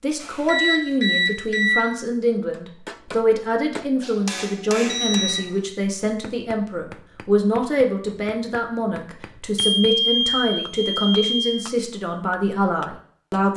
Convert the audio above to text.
This cordial union between France and England, though it added influence to the joint embassy which they sent to the Emperor, was not able to bend that monarch to submit entirely to the conditions insisted on by the ally.